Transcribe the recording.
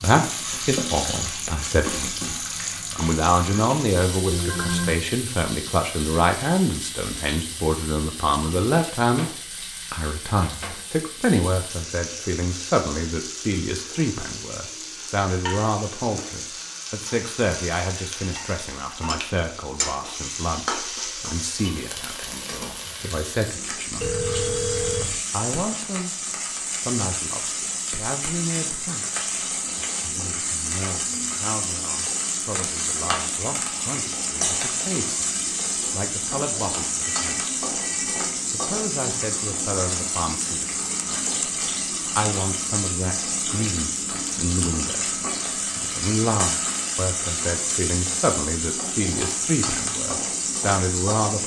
That is all I said. And with Algernon, the oval whisker crustacean firmly clutched in the right hand and Stonehenge supported in the palm of the left hand, I retired. 6 pennyworth, I said, feeling suddenly that Celia's 3 pound worth sounded rather paltry. At 6:30 I had just finished dressing after my 3rd cold bath since lunch, and Celia came in. So I said to Kitchener, I want some nice lobster. Have you near the front? Algernon, probably the large rock crunch like a face, like the coloured bottles of the tent. Suppose I said to a fellow in the pharmacy, I want some of that green in the window. And laughed, worth I said, feeling suddenly that Celia's 3 pound worth sounded rather